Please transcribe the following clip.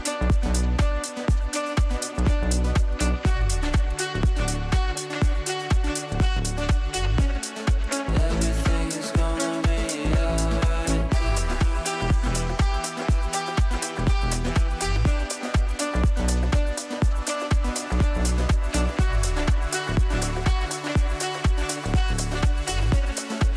(no speech)